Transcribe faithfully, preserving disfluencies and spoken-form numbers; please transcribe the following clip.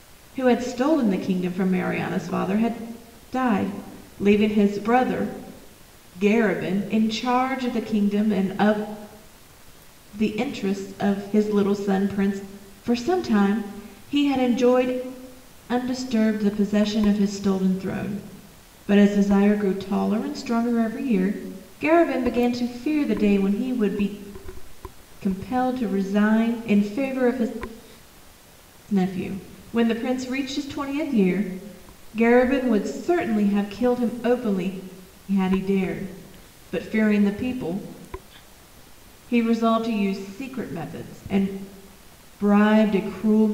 who had stolen the kingdom from Mariana's father, had died, leaving his brother, Garabin, in charge of the kingdom and of the interests of his little son, Prince. For some time, he had enjoyed undisturbed the possession of his stolen throne. But as Desire grew taller and stronger every year, Garabin began to fear the day when he would be compelled to resign in favor of his nephew. When the prince reached his twentieth year, Garabin would certainly have killed him openly had he dared, but fearing the people, he resolved to use secret methods and bribed a cruel